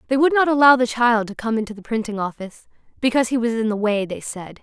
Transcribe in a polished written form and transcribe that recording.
They would not allow the child to come into the printing office because he was in the way, they said.